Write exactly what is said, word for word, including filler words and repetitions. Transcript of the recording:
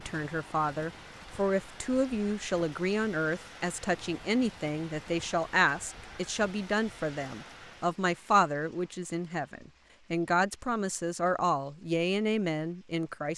returned her father, for if two of you shall agree on earth as touching anything that they shall ask, it shall be done for them of my Father which is in heaven. And God's promises are all, yea and amen, in Christ